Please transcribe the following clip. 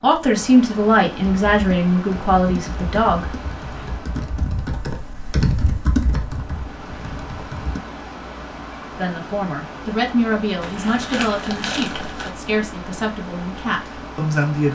Authors seem to delight in exaggerating the good qualities of the dog. Than the former. The ret mirabile is much developed in the sheep, but scarcely perceptible in the cat.